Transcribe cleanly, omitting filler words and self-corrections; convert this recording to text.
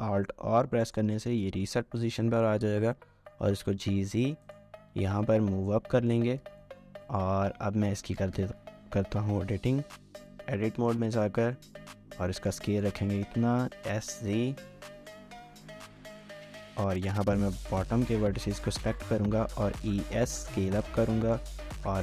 Alt और press करने से ये रीसेट पोजीशन पर आ जाएगा और इसको GZ यहाँ पर मूव अप कर लेंगे। और अब मैं इसकी करता हूँ एडिटिंग। एडिट मोड में जाकर और इसका स्केल रखेंगे इतना SZ और यहाँ पर मैं बॉटम के वर्टिसेस को सेलेक्ट करूँगा और ES स्केल अप करूँगा और